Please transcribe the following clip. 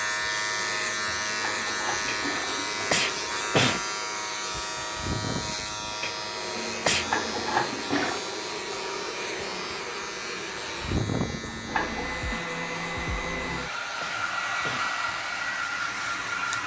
(no speech)